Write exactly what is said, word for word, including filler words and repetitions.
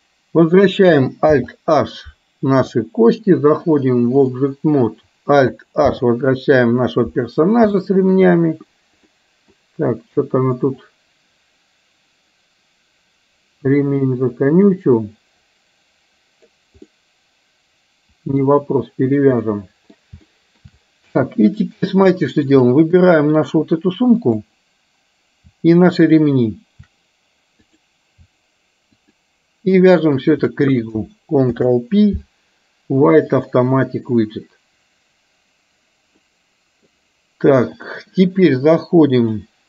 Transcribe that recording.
Возвращаем Alt-H наши кости, заходим в Object Mode, Alt-H, возвращаем нашего персонажа с ремнями. Так, что-то она тут ремень законючил. Не вопрос, перевяжем. Так, и теперь смотрите, что делаем. Выбираем нашу вот эту сумку и наши ремни. И вяжем все это к ригу. контрол-P, White Automatic Widget. Так, теперь заходим